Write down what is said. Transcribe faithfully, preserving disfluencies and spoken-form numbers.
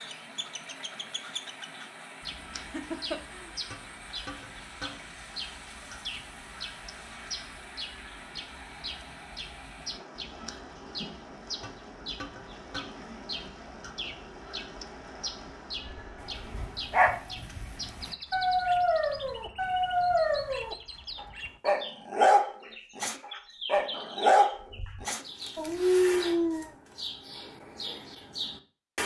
(no speech)